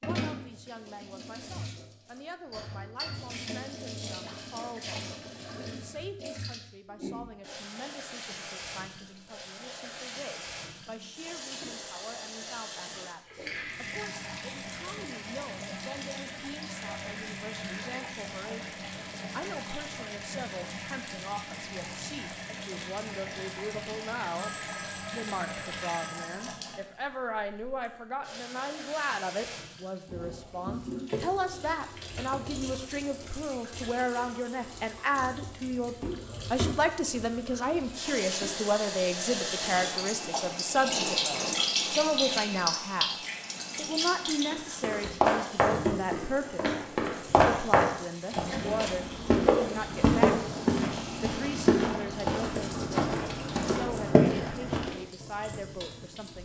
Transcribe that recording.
One of these young men was my son, and the other was my lifelong friend and chum, Carl Butler, who saved his country by solving a tremendously difficult scientific puzzle in a simple way, by sheer brute power and without apparatus. Of course, it was commonly known that bending was being sought by universities and corporations. I know personally of several tempting offers he had received. "She's wonderfully beautiful now," remarked the Frogman. "If ever I knew I've forgotten, and I'm glad of it," was the response. "Tell us that, and I'll give you a string of pearls to wear around your neck and add to your beauty." "I should like to see them because I am curious as to whether they exhibit the characteristics of the substantive metals, some of which I now have." "It will not be necessary to use the boat for that purpose," replied Glinda. "What if we cannot get back to it?" The three sailors had no place to go, and so had waited patiently beside their boat for something